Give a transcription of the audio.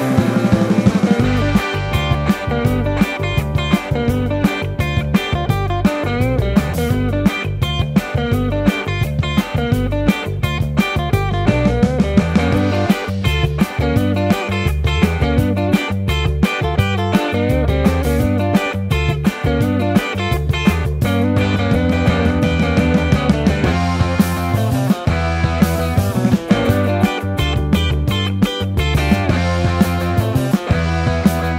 (no speech)